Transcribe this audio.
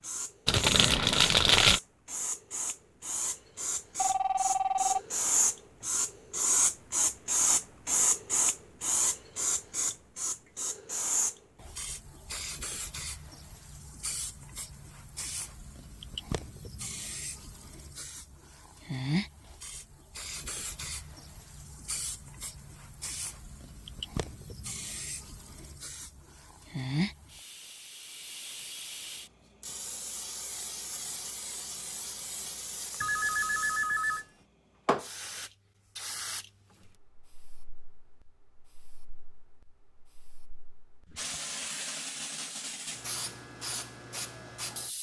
(no speech)